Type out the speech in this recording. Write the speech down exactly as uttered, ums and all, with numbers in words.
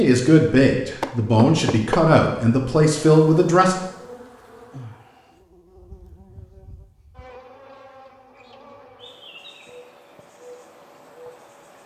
is good baked. The bone should be cut out and the place filled with a dressing.